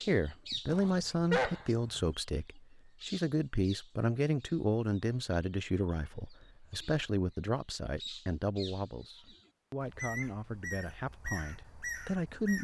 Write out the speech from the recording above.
Here, Billy, my son, take the old soap stick. She's a good piece, but I'm getting too old and dim-sighted to shoot a rifle, especially with the drop sight and double wobbles. White Cotton offered to bet a half a pint that I couldn't